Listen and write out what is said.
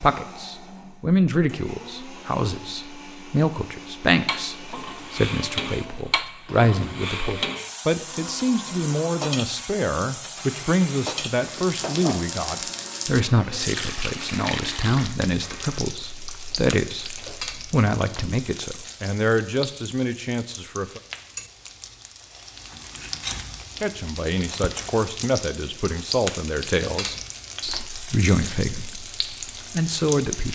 Buckets, women's ridicules, houses, mail coaches, banks, said Mr. Claypole, rising with the torch. But it seems to be more than a spare, which brings us to that first lead we got. There is not a safer place in all this town than is the Cripples. That is, when I like to make it so. And there are just as many chances for catch them by any such coarse method as putting salt in their tails, rejoined Fagin. And so are the people.